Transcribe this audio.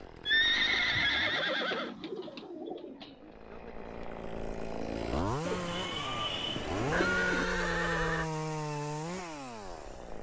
(no speech)